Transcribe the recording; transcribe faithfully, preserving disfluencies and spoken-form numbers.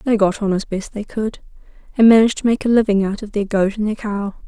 They got on as best they could, and managed to make a living out of their goat and their cow.